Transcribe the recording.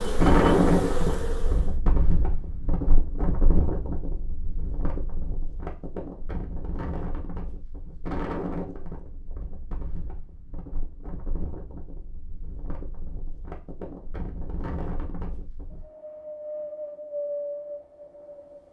(no speech)